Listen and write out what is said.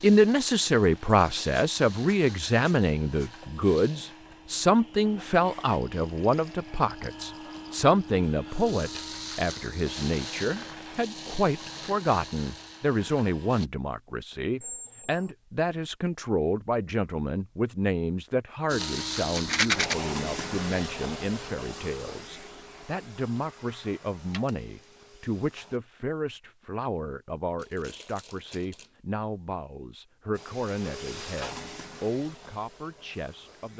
In the necessary process of re-examining the goods, something fell out of one of the pockets, something the poet, after his nature, had quite forgotten. There is only one democracy, and that is controlled by gentlemen with names that hardly sound beautiful enough to mention in fairy tales. That democracy of money, to which the fairest flower of our aristocracy now bows her coroneted head. Old copper chest of the